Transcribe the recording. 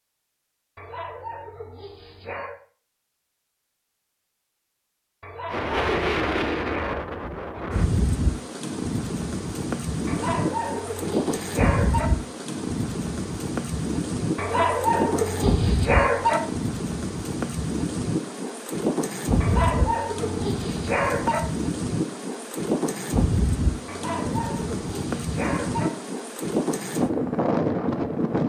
(no speech)